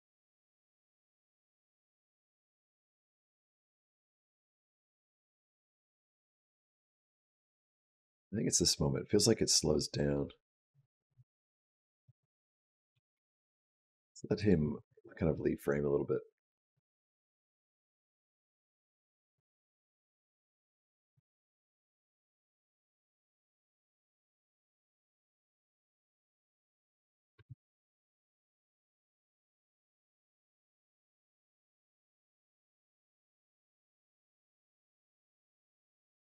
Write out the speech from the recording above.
I think it's this moment. It feels like it slows down. Let him kind of leave frame a little bit.